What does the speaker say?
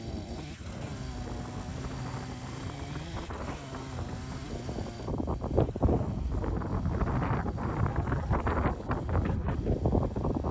(no speech)